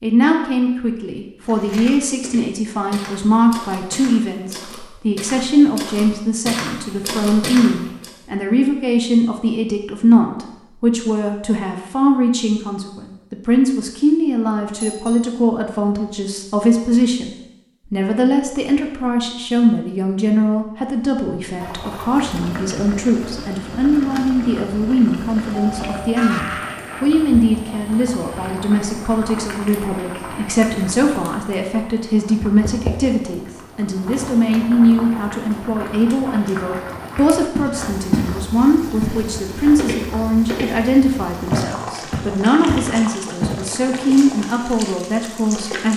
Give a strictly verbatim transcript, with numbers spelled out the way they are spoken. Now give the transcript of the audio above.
It now came quickly, for the year sixteen eighty-five was marked by two events: the accession of James the Second to the throne of England, and the revocation of the Edict of Nantes, which were to have far-reaching consequences. The prince was keenly alive to the political advantages of his position. Nevertheless, the enterprise shown by the young general had the double effect of heartening his own troops and of undermining the overweening confidence of the enemy. William indeed cared little about the domestic politics of the Republic, except in so far as they affected his diplomatic activities, and in this domain he knew how to employ able and devout. The cause of Protestantism was one with which the princes of Orange had identified themselves, but none of his ancestors was so keen and upholder of that cause as